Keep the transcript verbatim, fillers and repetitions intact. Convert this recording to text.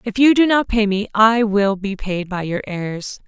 If you do not pay me, I will be paid by your heirs.